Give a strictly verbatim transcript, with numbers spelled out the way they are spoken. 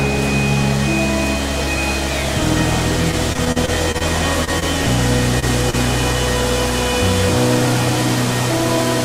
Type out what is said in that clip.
(no speech)